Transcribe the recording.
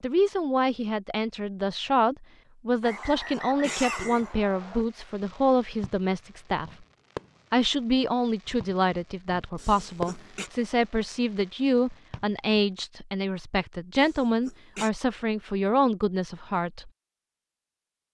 The reason why he had entered the shroud was that Plushkin only kept one pair of boots for the whole of his domestic staff. I should be only too delighted if that were possible, since I perceive that you, an aged and a respected gentleman, are suffering for your own goodness of heart.